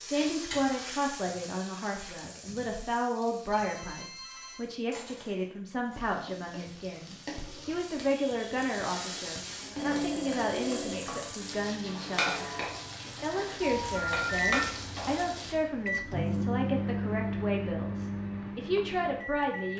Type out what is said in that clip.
Sandy squatted cross-legged on a hearth-rug and lit a foul old briar pipe, which he extricated from some pouch among his skin. He was the regular gunner officer, not thinking about anything except his guns and shells. "Now look here, sir," I said. "I don't stir from this place till I get the correct way bills. If you try to bribe me,